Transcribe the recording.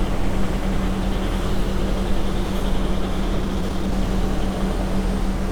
(no speech)